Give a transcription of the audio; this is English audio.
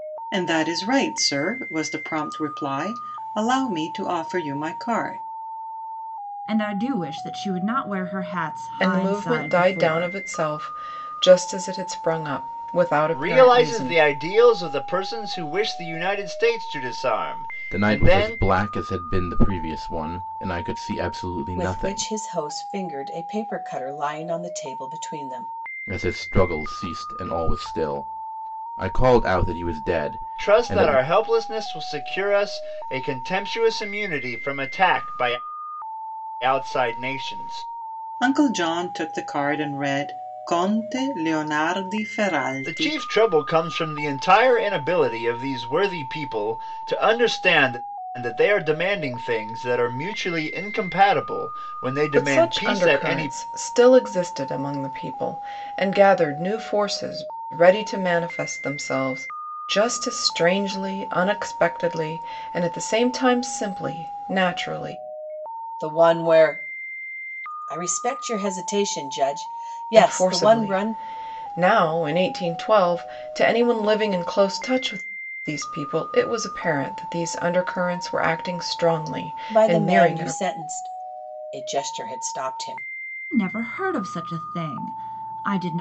"And that is right, sir," was the prompt reply. "Allow me to offer you my card." "And I do wish that she would not wear her hats high and the movement died down of itself, just as it had sprung up, without apparent realizes reason. The ideals of the persons who wish the United States to disarm. The night was as black as had been the previous one, and I could see absolutely nothing. With which his host fingered a paper cutter lying on the table between them. As his struggles ceased and all was still, I called out that he was dead. Trust that our helplessness will secure us a contemptuous immunity from attack by outside nations. Uncle John took the card and read, Conte Leonardi Ferralti. The chief trouble comes from the entire inability of these worthy people to understand that they are demanding things that are mutually incompatible when they demand peace at any... still existed among the people, and gathered new forces ready to manifest themselves just as strangely, unexpectedly, and at the same time simply, naturally. The one where... I respect your hesitation, Judge. Yes, the one run... Now, in 1812, to anyone living in close touch with these people, it was apparent that these undercurrents were acting strongly by the man you sentenced. A gesture had stopped him. I never heard of such a thing. I did not